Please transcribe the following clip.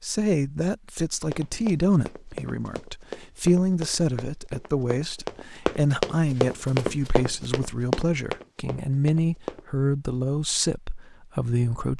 "Say, that fits like a tea, don't it?" he remarked, feeling the set of it at the waist, and eyeing it from a few paces with real pleasure. And Minnie heard the low sip of the encroaching